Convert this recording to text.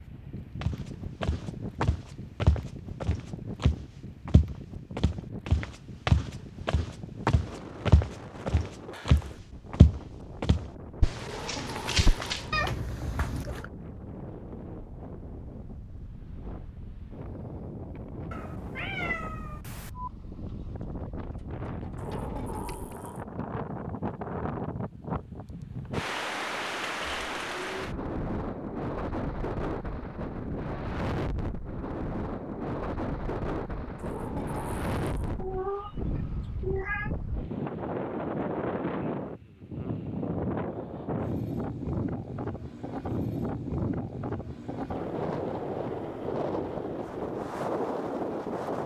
(no speech)